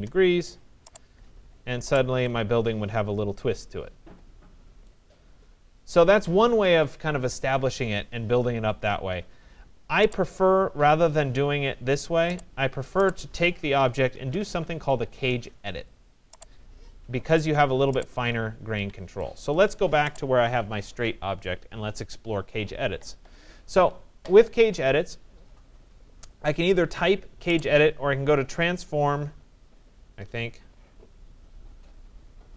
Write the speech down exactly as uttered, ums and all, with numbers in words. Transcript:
degrees, and suddenly my building would have a little twist to it. So that's one way of kind of establishing it and building it up that way. I prefer, rather than doing it this way, I prefer to take the object and do something called a cage edit, because you have a little bit finer grain control. So let's go back to where I have my straight object and let's explore cage edits. So with cage edits, I can either type cage edit or I can go to transform, I think.